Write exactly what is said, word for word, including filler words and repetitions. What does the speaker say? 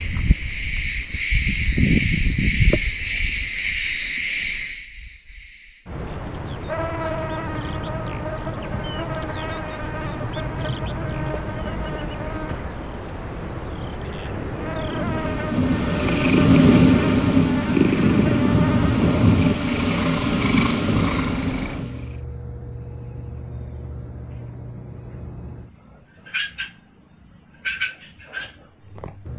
(no speech)